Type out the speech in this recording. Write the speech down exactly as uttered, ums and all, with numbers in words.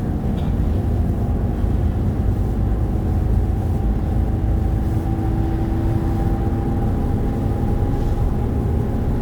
(no speech)